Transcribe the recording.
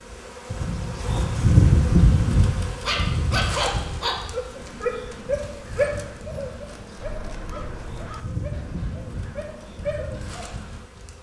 (no speech)